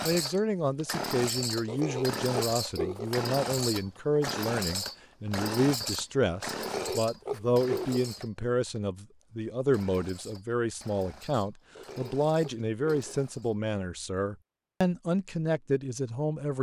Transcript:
By exerting on this occasion your usual generosity, you will not only encourage learning and relieve distress, but, though it be in comparison of the other motives of very small account, oblige in a very sensible manner, sir, and unconnected is at home every